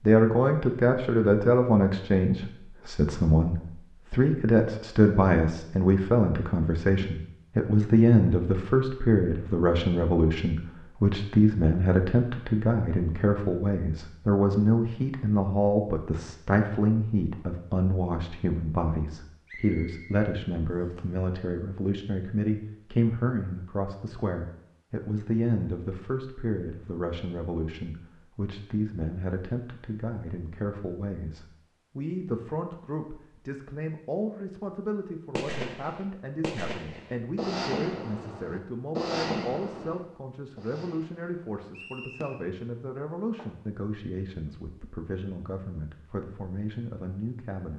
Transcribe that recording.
"They are going to capture the telephone exchange," said someone. 3 cadets stood by us, and we fell into conversation. It was the end of the first period of the Russian Revolution, which these men had attempted to guide in careful ways. There was no heat in the hall but the stifling heat of unwashed human bodies. Peters, Lettish member of the Military Revolutionary Committee, came hurrying across the square. It was the end of the first period of the Russian Revolution, which these men had attempted to guide in careful ways. "We, the front group, disclaim all responsibility for what has happened and is happening, and we consider it necessary to mobilize all self-conscious revolutionary forces for the salvation of the revolution." Negotiations with the provisional government for the formation of a new cabinet